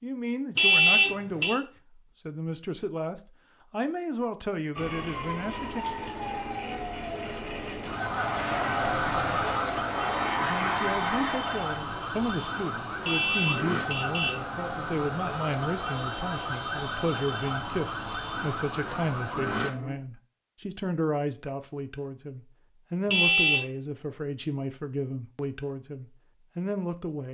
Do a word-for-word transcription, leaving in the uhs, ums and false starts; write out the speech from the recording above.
"You mean that you are not going to work?" said the mistress at last. "I may as well tell you that it has been ascertained that she has no such relative." Some of the students, who had seen Jude from the window, felt that they would not mind risking their punishment for the pleasure of being kissed by such a kindly faced young man. She turned her eyes doubtfully towards him, and then looked away as if afraid she might forgive him. towards him, and then looked away